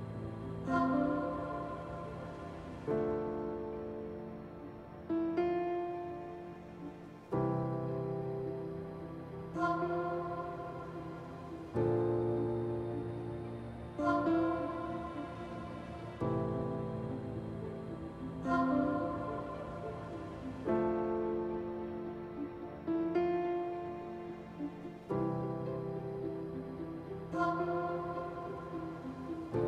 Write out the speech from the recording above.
(no speech)